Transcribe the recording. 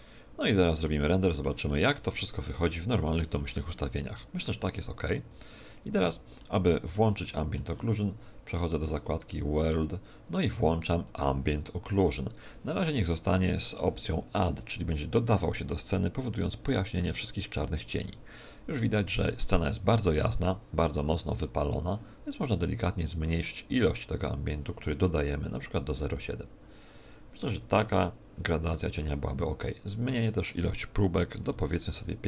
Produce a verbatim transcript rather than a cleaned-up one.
No i zaraz zrobimy render, zobaczymy jak to wszystko wychodzi w normalnych domyślnych ustawieniach. Myślę, że tak jest ok. I teraz, aby włączyć Ambient Occlusion, przechodzę do zakładki World, no i włączam Ambient Occlusion. Na razie niech zostanie z opcją Add, czyli będzie dodawał się do sceny, powodując pojaśnienie wszystkich czarnych cieni. Już widać, że scena jest bardzo jasna, bardzo mocno wypalona, więc można delikatnie zmniejszyć ilość tego ambientu, który dodajemy, na przykład do zero przecinek siedem. Myślę, że taka gradacja cienia byłaby ok. Zmienię też ilość próbek do, powiedzmy sobie,